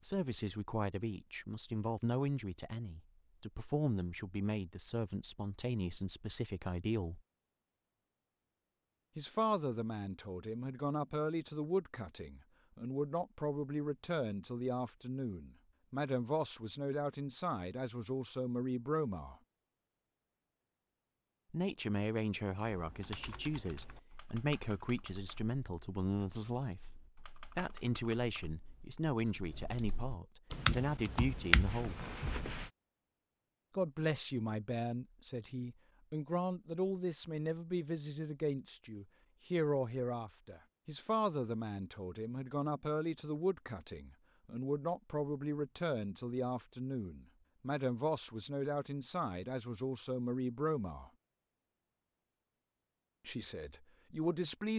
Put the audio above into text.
Services required of each must involve no injury to any. To perform them should be made the servant's spontaneous and specific ideal. His father, the man told him, had gone up early to the wood-cutting, and would not probably return till the afternoon. Madame Voss was no doubt inside, as was also Marie Bromar. Nature may arrange her hierarchies as she chooses, and make her creatures instrumental to one another's life. That interrelation is no injury to any part, and an added beauty in the whole. God bless you, my bairn, said he, and grant that all this may never be visited against you, here or hereafter. His father, the man told him, had gone up early to the wood-cutting, and would not probably return till the afternoon. Madame Voss was no doubt inside, as was also Marie Bromar. She said, "You will displease